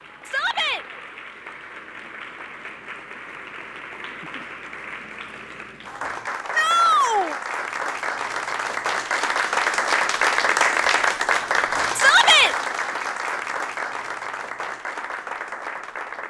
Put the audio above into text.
Stop it! No! Stop it!